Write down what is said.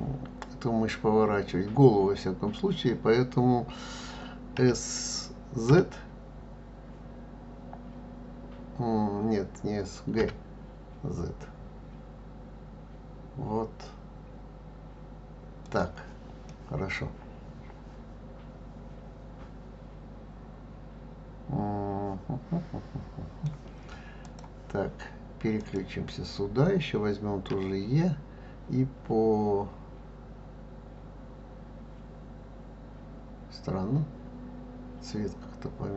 эту мышь поворачивать, голову во всяком случае, поэтому SZ, нет, не SG, Z. Вот так, хорошо. Так, переключимся сюда, еще возьмем тоже Е и по... Странно, цвет как-то поменялся.